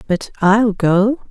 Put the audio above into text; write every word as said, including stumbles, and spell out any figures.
But I'll go.